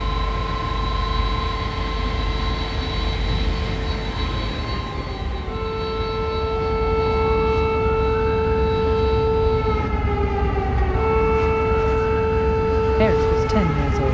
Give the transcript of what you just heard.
Harris was 10 years old.